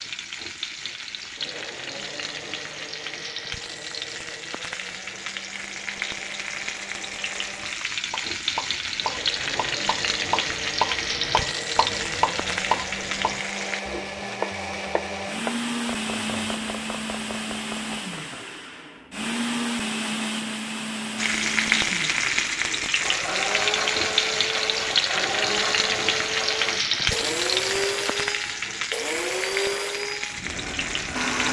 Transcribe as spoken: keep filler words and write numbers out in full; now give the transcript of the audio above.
(no speech)